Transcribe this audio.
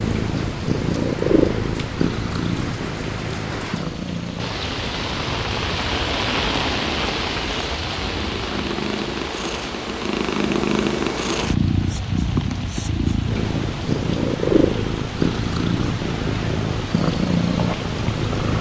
(no speech)